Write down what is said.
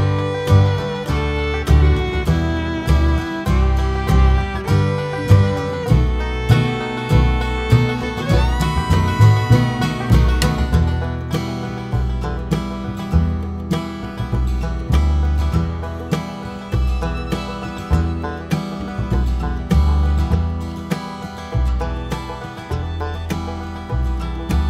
(no speech)